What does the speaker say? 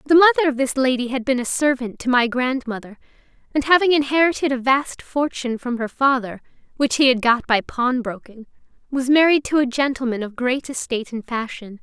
The mother of this lady had been a servant to my grandmother, and having inherited a vast fortune from her father, which he had got by pawnbroking, was married to a gentleman of great estate and fashion.